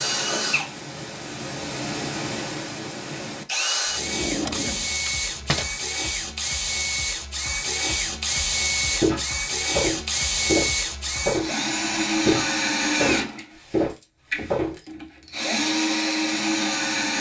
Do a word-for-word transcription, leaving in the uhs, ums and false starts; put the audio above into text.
(no speech)